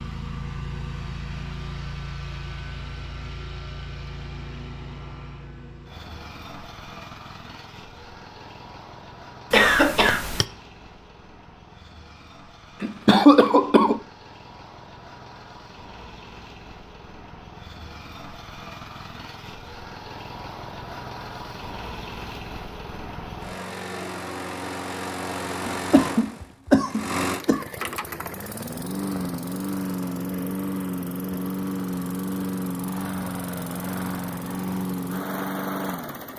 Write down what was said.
(no speech)